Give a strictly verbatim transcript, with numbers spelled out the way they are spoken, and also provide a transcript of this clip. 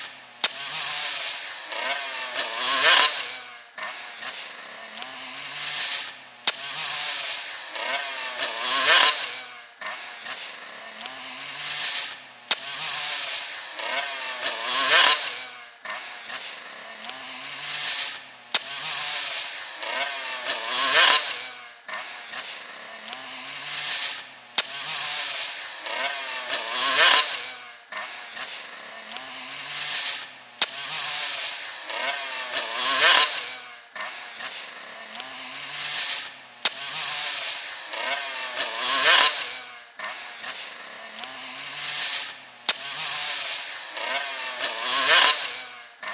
(no speech)